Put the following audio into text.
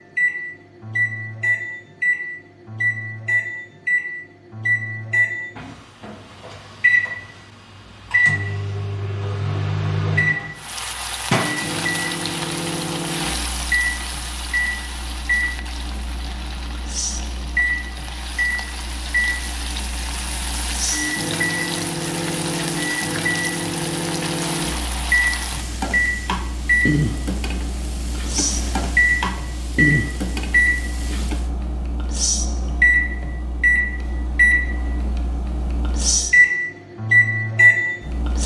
(no speech)